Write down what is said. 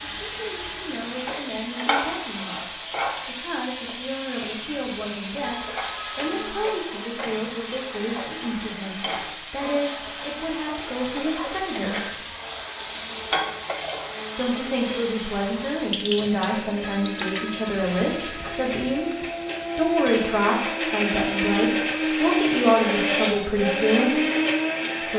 That is, it would have to go from a stranger. Don't you think it would be pleasanter if you and I sometimes gave each other a lift? Said Ian. Don't worry, Trot, cried Button Bright. We'll get you out of this trouble pretty soon.